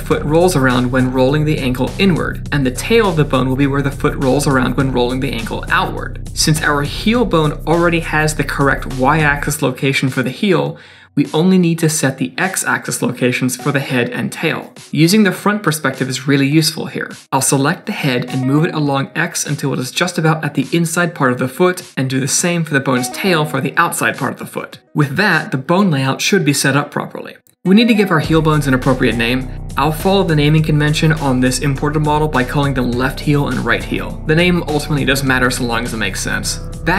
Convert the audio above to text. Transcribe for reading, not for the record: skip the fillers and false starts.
foot rolls around when rolling the ankle inward, and the tail of the bone will be where the foot rolls around when rolling the ankle outward. Since our heel bone already has the correct y-axis location for the heel, we only need to set the x-axis locations for the head and tail. Using the front perspective is really useful here. I'll select the head and move it along x until it is just about at the inside part of the foot, and do the same for the bone's tail for the outside part of the foot. With that, the bone layout should be set up properly. We need to give our heel bones an appropriate name. I'll follow the naming convention on this imported model by calling them left heel and right heel. The name ultimately doesn't matter so long as it makes sense.